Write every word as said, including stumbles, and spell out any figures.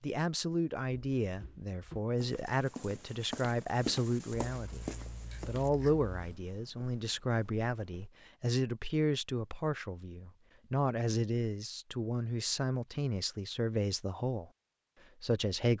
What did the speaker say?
The absolute idea, therefore, is adequate to describe absolute reality, but all lower ideas only describe reality as it appears to a partial view, not as it is to one who simultaneously surveys the whole, such as Hegel.